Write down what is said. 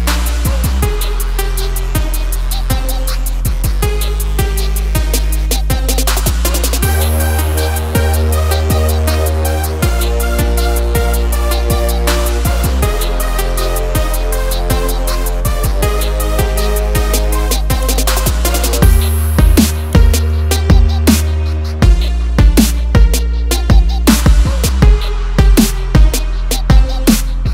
(no speech)